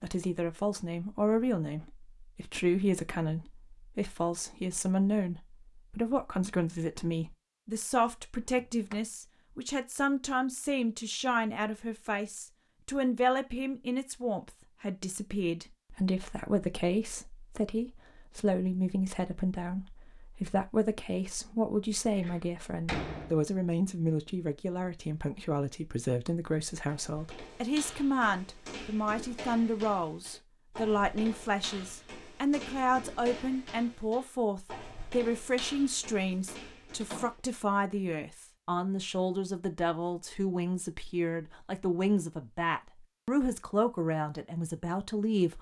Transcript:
that is either a false name or a real name. If true, he is a canon. If false, he is some unknown. But of what consequence is it to me? The soft protectiveness which had sometimes seemed to shine out of her face, to envelop him in its warmth, had disappeared. And if that were the case, said he, slowly moving his head up and down, if that were the case, what would you say, my dear friend? There was a remains of military regularity and punctuality preserved in the grocer's household. At his command, the mighty thunder rolls, the lightning flashes, and the clouds open and pour forth their refreshing streams to fructify the earth. On the shoulders of the devil 2 wings appeared, like the wings of a bat. Threw his cloak around it and was about to leave,